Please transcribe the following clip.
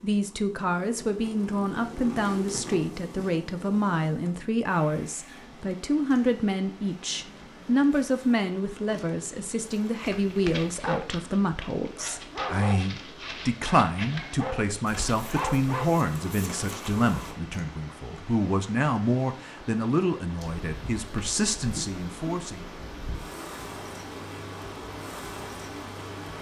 These 2 cars were being drawn up and down the street at the rate of a mile in 3 hours by 200 men each, numbers of men with levers assisting the heavy wheels out of the mud holes. I decline to place myself between the horns of any such dilemma, returned Wingfold, who was now more than a little annoyed at his persistency in forcing